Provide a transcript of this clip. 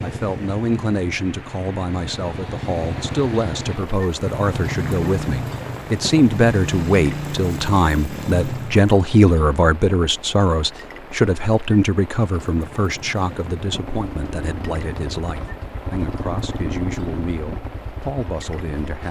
I felt no inclination to call by myself at the hall, still less to propose that Arthur should go with me. It seemed better to wait till time, that gentle healer of our bitterest sorrows, should have helped him to recover from the first shock of the disappointment that had blighted his life. Having crossed his usual meal, Paul bustled in to have